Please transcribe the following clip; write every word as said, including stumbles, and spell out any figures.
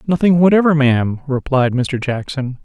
"Nothing whatever, ma'am," replied Mister Jackson.